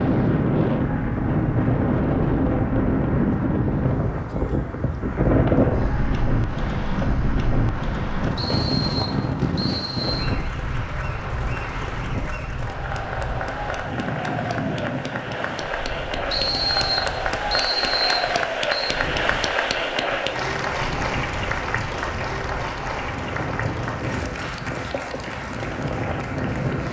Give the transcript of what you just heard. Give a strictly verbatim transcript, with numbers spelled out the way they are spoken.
(no speech)